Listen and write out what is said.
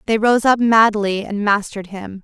They rose up madly and mastered him.